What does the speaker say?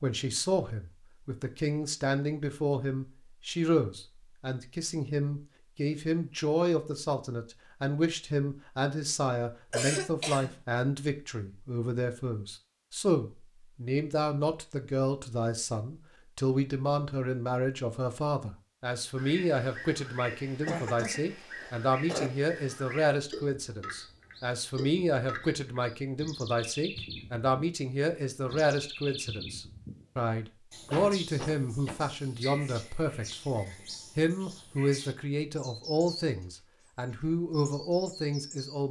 When she saw him, with the king standing before him, she rose, and kissing him, gave him joy of the Sultanate, and wished him and his sire length of life and victory over their foes. So, name thou not the girl to thy son, till we demand her in marriage of her father. As for me, I have quitted my kingdom for thy sake, and our meeting here is the rarest coincidence. As for me, I have quitted my kingdom for thy sake, and our meeting here is the rarest coincidence. Cried, Glory to him who fashioned yonder perfect form, him who is the creator of all things, and who over all things is